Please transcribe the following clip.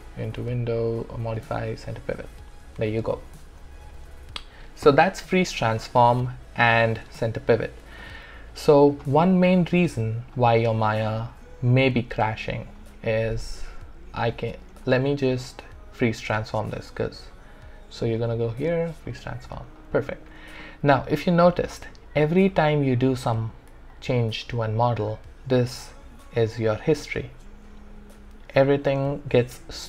into window, modify center pivot. There you go. So that's freeze transform and center pivot. So one main reason why your Maya may be crashing is let me just freeze transform this, so you're gonna go here, freeze transform, perfect. Now if you noticed, every time you do some change to one model, this is your history. Everything gets